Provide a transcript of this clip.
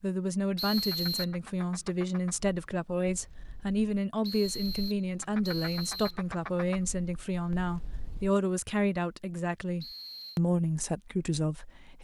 though there was no advantage in sending Friant's division instead of Claparède's, and even an obvious inconvenience and delay in stopping Claparède and sending Friant now. The order was carried out exactly. Morning, said Kutuzov.